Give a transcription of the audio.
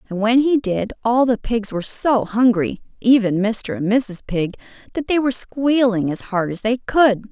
And when he did, all the pigs were so hungry, even Mr. and Mrs. Pig, that they were squealing as hard as they could.